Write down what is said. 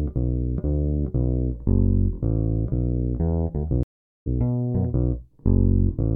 (no speech)